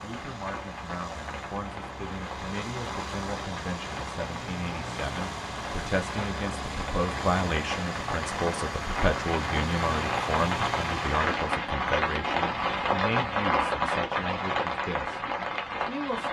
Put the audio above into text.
Luther Martin Brown forms the Committee of the General Convention of 1787, protesting against the proposed violation of the principles of the perpetual union already formed under the Articles of Confederation, and made use of such language as this.